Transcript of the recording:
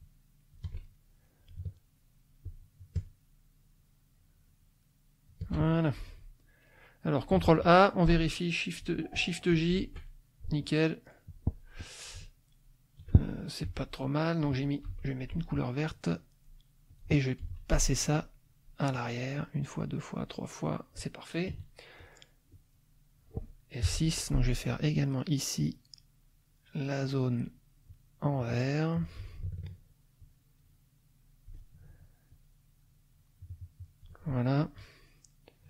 Voilà. Alors, CTRL A, on vérifie, Shift J, nickel. C'est pas trop mal, donc je vais mettre une couleur verte, et je vais passer ça à l'arrière, 1 fois, 2 fois, 3 fois, c'est parfait. F6, donc je vais faire également ici la zone en vert. Voilà.